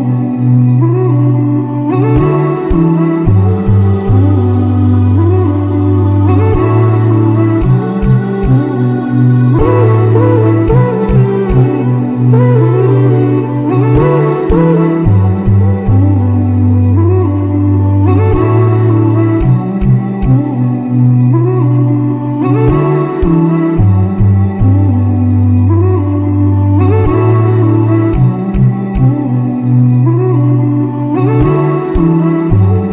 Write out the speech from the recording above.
(no speech)